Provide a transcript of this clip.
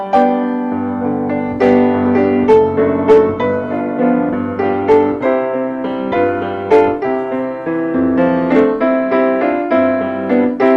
(no speech)